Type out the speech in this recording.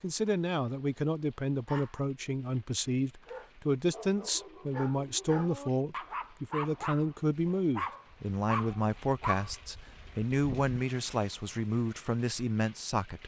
Consider now that we cannot depend upon approaching unperceived to a distance where we might storm the fort before the cannon could be moved. In line with my forecasts, a new 1-meter slice was removed from this immense socket.